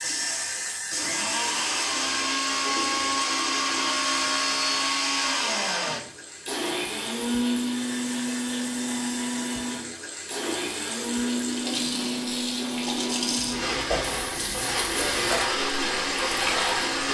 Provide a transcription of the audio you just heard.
(no speech)